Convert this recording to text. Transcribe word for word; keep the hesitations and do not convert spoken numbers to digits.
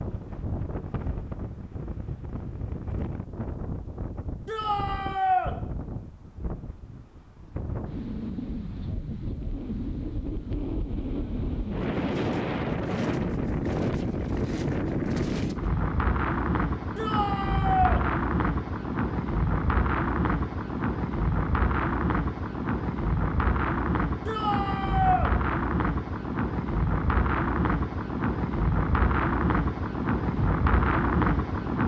(no speech)